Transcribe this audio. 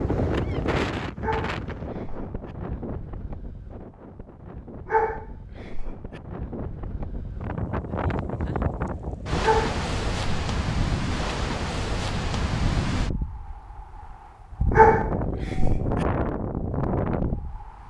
(no speech)